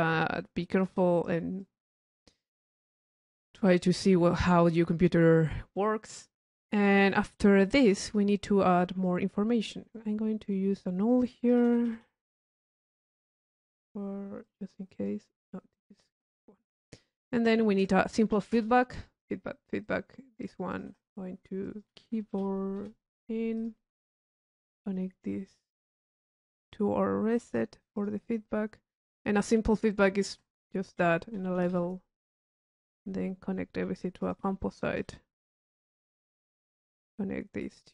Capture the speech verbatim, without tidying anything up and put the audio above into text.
uh, be careful and try to see what, how your computer works. And after this, we need to add more information. I'm going to use a null here, for just in case. No, this one. And then we need a simple feedback. Feedback, feedback. This one, going to keyboard in, connect this to our reset for the feedback. And a simple feedback is just that in a level. And then connect everything to a composite. Connect these